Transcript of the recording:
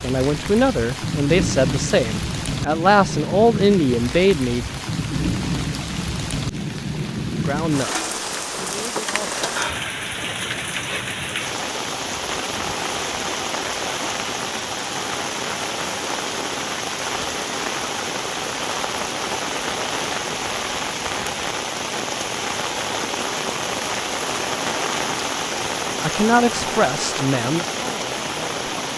and I went to another, and they said the same. At last, an old Indian bade me ground nuts. I cannot express to men